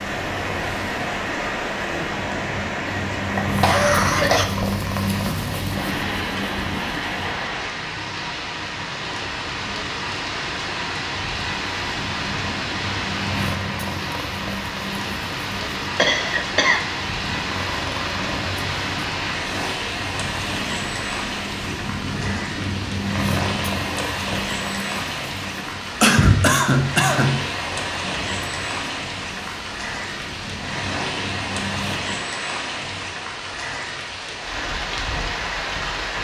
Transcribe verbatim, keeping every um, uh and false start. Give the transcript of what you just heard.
(no speech)